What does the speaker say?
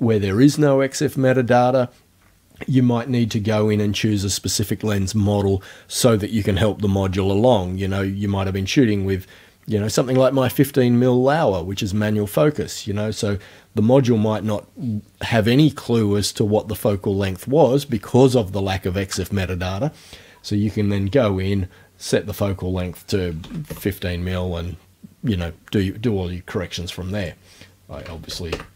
where there is no EXIF metadata, you might need to go in and choose a specific lens model so that you can help the module along. You know, you might have been shooting with, you know, something like my 15mm Laowa, which is manual focus, you know, so the module might not have any clue as to what the focal length was because of the lack of EXIF metadata. So you can then go in, set the focal length to 15mm and, you know, do all your corrections from there. I obviously